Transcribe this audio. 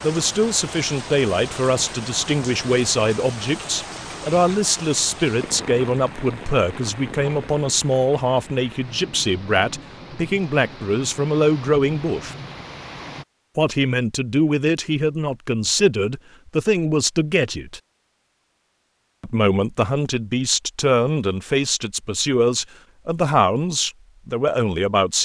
There was still sufficient daylight for us to distinguish wayside objects, and our listless spirits gave an upward perk as we came upon a small, half-naked gypsy brat picking blackberries from a low-growing bush. What he meant to do with it he had not considered. The thing was to get it. At that moment the hunted beast turned and faced its pursuers, and the hounds, there were only about